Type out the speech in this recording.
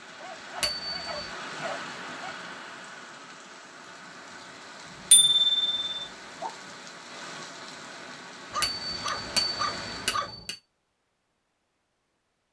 (no speech)